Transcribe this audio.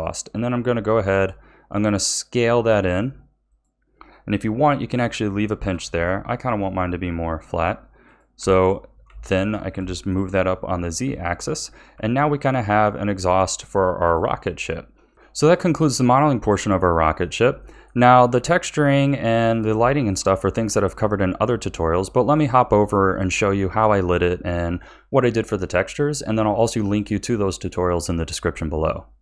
cost. And then I'm going to go ahead, I'm going to scale that in. And if you want, you can actually leave a pinch there. I kind of want mine to be more flat. So then I can just move that up on the Z axis. And now we kind of have an exhaust for our rocket ship. So that concludes the modeling portion of our rocket ship. Now the texturing and the lighting and stuff are things that I've covered in other tutorials, but let me hop over and show you how I lit it and what I did for the textures, and then I'll also link you to those tutorials in the description below.